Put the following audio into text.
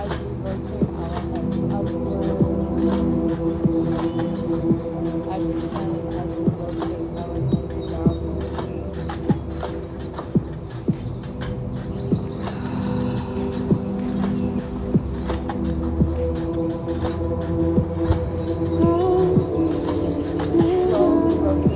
(no speech)